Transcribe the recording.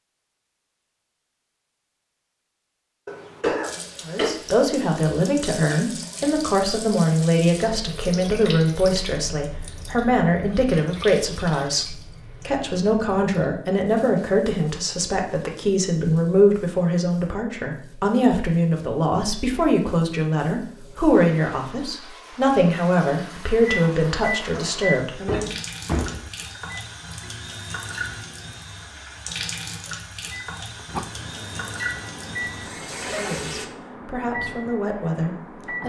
Those who have their living to earn. In the course of the morning, Lady Augusta came into the room boisterously, her manner indicative of great surprise. Ketch was no conjurer, and it never occurred to him to suspect that the keys had been removed before his own departure. On the afternoon of the loss, before you closed your letter, who were in your office? Nothing, however, appeared to have been touched or disturbed. Perhaps from the wet weather.